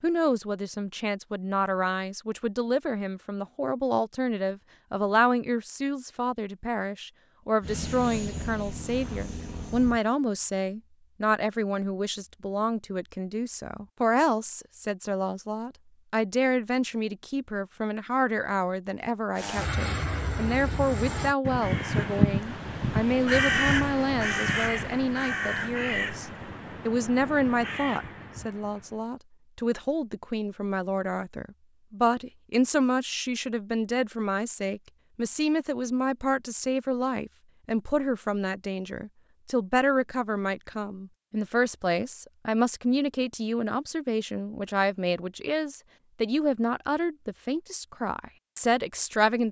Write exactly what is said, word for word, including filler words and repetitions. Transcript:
Who knows whether some chance would not arise which would deliver him from the horrible alternative of allowing Ursule's father to perish, or of destroying the Colonel's savior? One might almost say, not everyone who wishes to belong to it can do so. "For else," said Sir Launcelot, "I dare adventure me to keep her from an harder hour than ever I kept her. And therefore wit thou well, Sir Gawain, I may live upon my lands as well as any knight that here is." "It was never in my thought," said Launcelot, "to withhold the queen from my lord Arthur. But, insomuch she should have been dead for my sake, meseemeth it was my part to save her life, and put her from that danger, till better recover might come. In the first place, I must communicate to you an observation which I have made, which is, that you have not uttered the faintest cry." Said extravagant